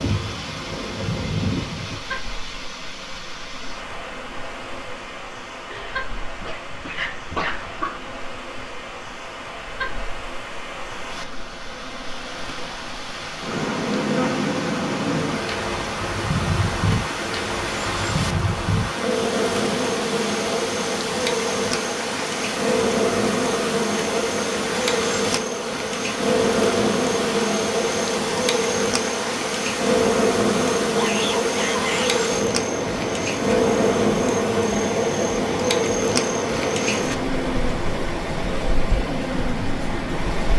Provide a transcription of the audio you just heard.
(no speech)